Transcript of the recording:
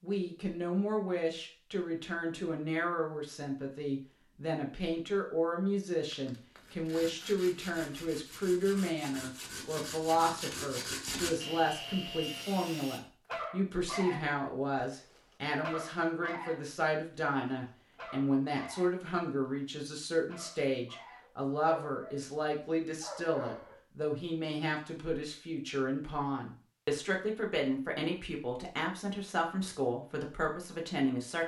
We can no more wish to return to a narrower sympathy than a painter or a musician can wish to return to his cruder manner, or a philosopher to his less complete formula. You perceive how it was. Adam was hungering for the sight of Dinah, and when that sort of hunger reaches a certain stage, a lover is likely to still it, though he may have to put his future in pawn. It is strictly forbidden for any pupil to absent herself from school for the purpose of attending a